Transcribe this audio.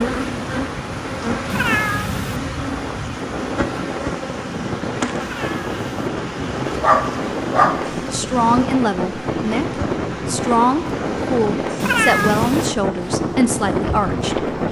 Strong and level. Neck, strong, full, set well on the shoulders, and slightly arched.